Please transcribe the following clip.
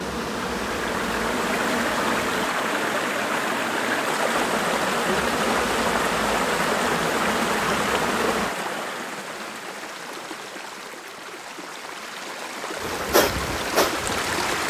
(no speech)